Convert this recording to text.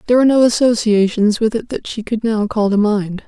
There were no associations with it that she could now call to mind.